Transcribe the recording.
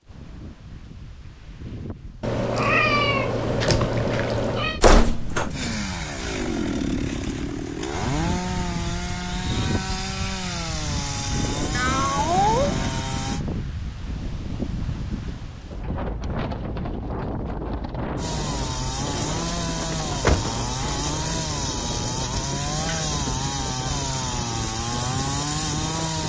(no speech)